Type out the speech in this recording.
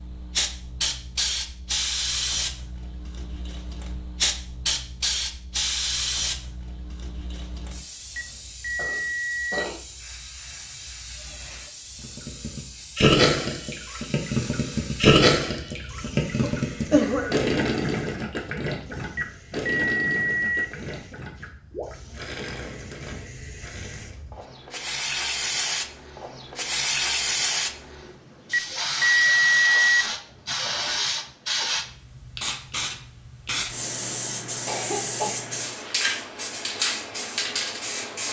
(no speech)